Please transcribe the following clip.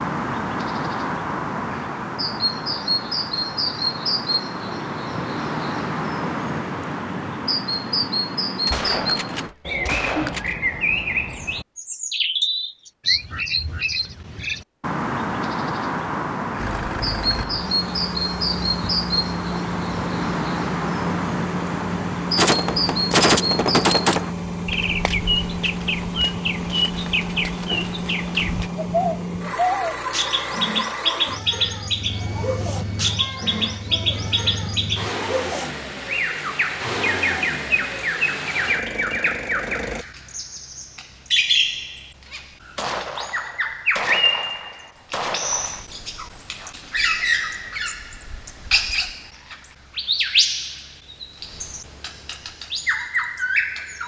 (no speech)